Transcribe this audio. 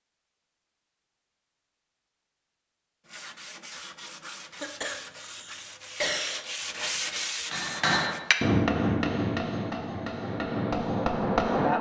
Hola,